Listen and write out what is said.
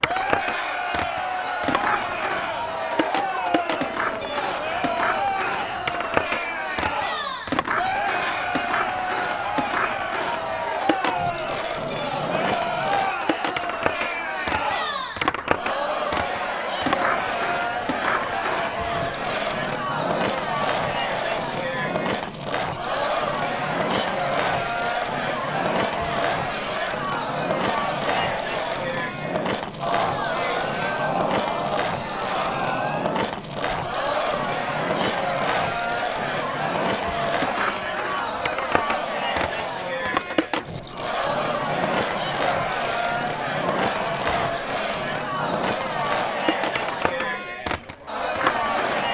(no speech)